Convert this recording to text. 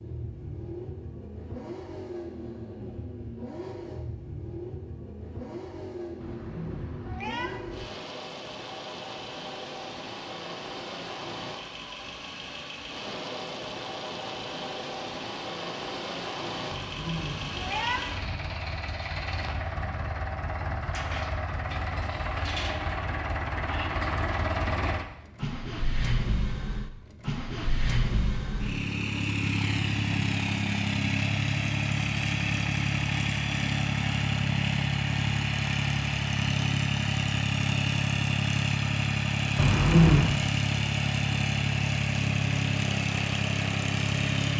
(no speech)